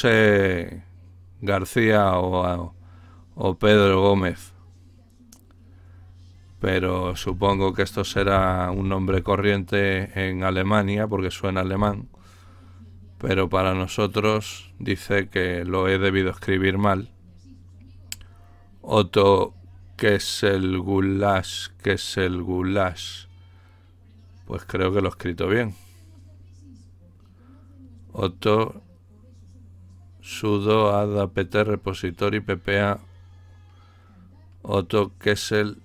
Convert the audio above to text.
José García o Pedro Gómez, pero supongo que esto será un nombre corriente en Alemania porque suena alemán, pero para nosotros dice que lo he debido escribir mal. Otto Kesselgulasch, pues creo que lo he escrito bien. Otto sudo ada pt repository ppa Otto Kessel